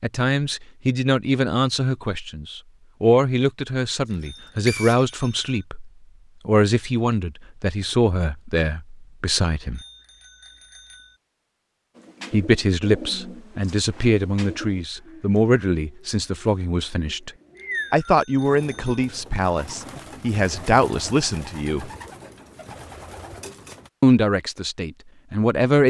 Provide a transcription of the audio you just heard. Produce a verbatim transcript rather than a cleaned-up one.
At times he did not even answer her questions, or he looked at her suddenly as if roused from sleep, or as if he wondered that he saw her there beside him. He bit his lips and disappeared among the trees, the more readily since the flogging was finished. I thought you were in the Caliph's palace. He has doubtless listened to you. Moon directs the state, and whatever